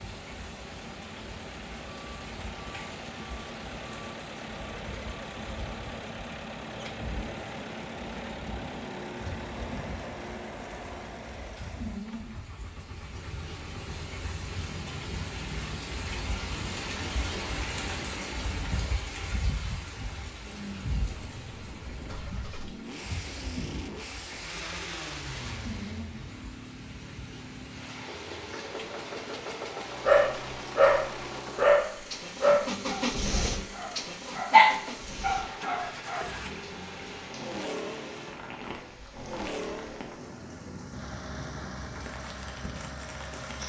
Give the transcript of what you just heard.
Mm-hmm. Mm-hmm.